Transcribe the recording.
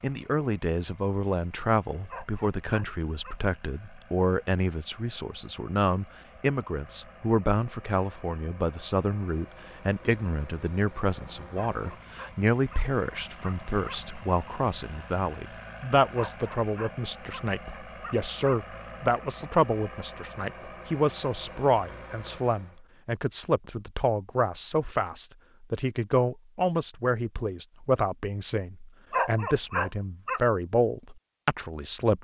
In the early days of overland travel, before the country was protected, or any of its resources were known, immigrants who were bound for California by the southern route and ignorant of the near presence of water, nearly perished from thirst while crossing the valley. That was the trouble with Mr. Snake. Yes, sir, that was the trouble with Mr. Snake. He was so spry and slim, and could slip through the tall grass so fast that he could go almost where he pleased without being seen. And this made him very bold. Naturally slip